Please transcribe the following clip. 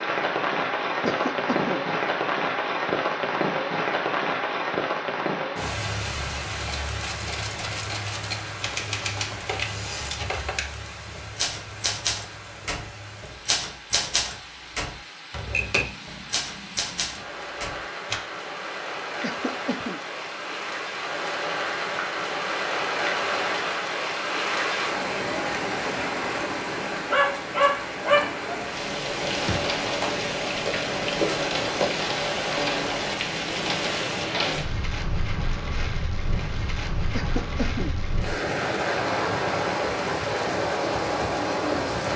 (no speech)